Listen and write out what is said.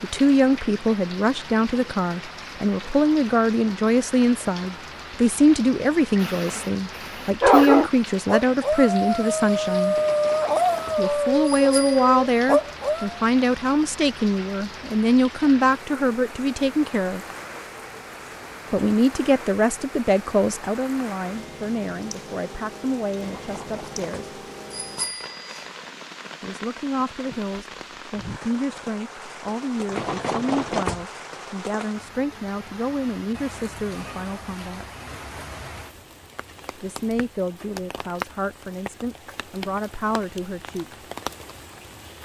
The two young people had rushed down to the car and were pulling their guardian joyously inside. They seemed to do everything joyously, like two young creatures let out of prison into the sunshine. You'll fool away a little while there and find out how mistaken you were, and then you'll come back to Herbert to be taken care of. But we need to get the rest of the bedclothes out on the line for an airing before I pack them away in the chest upstairs. I was looking off to the hills, thinking eager strength all the years with so many trials, and gathering strength now to go in and meet her sister in final combat. Dismay filled Julia Cloud's heart for an instant and brought a pallor to her cheek.